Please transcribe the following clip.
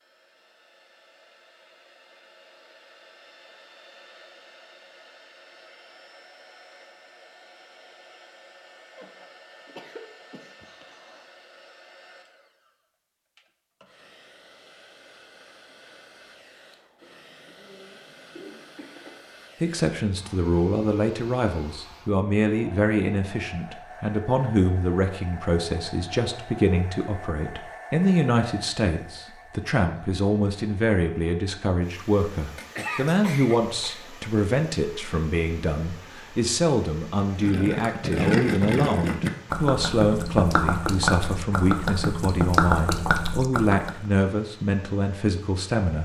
The exceptions to the rule are the late arrivals, who are merely very inefficient, and upon whom the wrecking process is just beginning to operate. In the United States, the tramp is almost invariably a discouraged worker. The man who wants to prevent it from being done is seldom unduly active or even alarmed, who are slow and clumsy, who suffer from weakness of body or mind, or who lack nervous, mental and physical stamina.